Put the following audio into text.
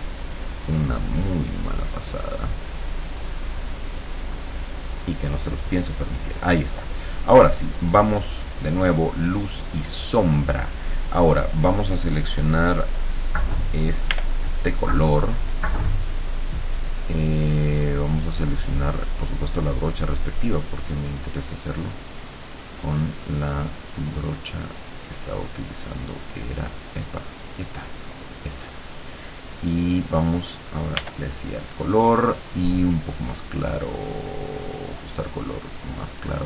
una muy mala pasada y que no se los pienso permitir. Ahí está. Ahora sí, vamos de nuevo, luz y sombra. Ahora vamos a seleccionar este color. Vamos a seleccionar, por supuesto, la brocha respectiva, porque me interesa hacerlo con la brocha que estaba utilizando, que era esta. Y vamos, ahora le decía el color y un poco más claro, ajustar color más claro